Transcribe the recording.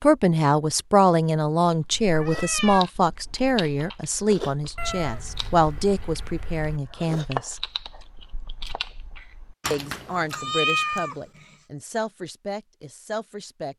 Torpenhow was sprawling in a long chair with a small fox terrier asleep on his chest, while Dick was preparing a canvas. Pigs aren't the British public, and self-respect is self-respect